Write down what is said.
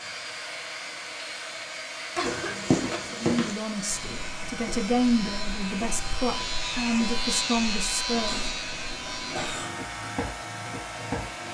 With honesty, to get a game bird with the best pluck and the strongest spurs.